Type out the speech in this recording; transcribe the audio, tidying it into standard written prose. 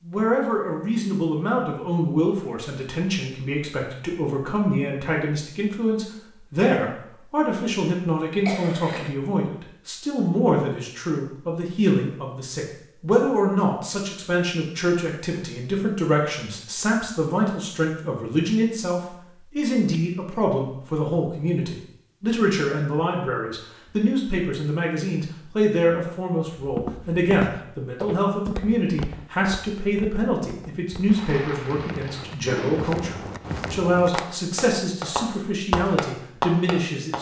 Wherever a reasonable amount of own will force and attention can be expected to overcome the antagonistic influence, there, artificial hypnotic influence ought to be avoided. Still more that is true of the healing of the sick. Whether or not such expansion of church activity in different directions saps the vital strength of religion itself is indeed a problem for the whole community. Literature and the libraries, the newspapers and the magazines play there a foremost role, and again, the mental health of the community has to pay the penalty if its newspapers work against general culture, which allows successes to superficiality, diminishes its